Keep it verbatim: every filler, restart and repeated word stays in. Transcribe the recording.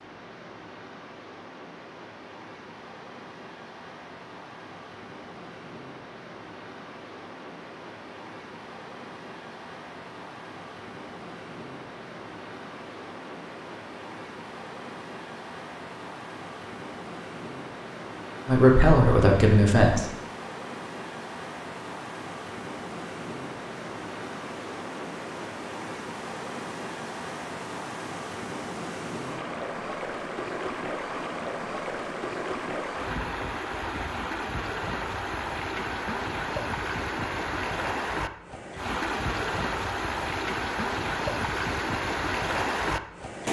Might repel her without giving offense.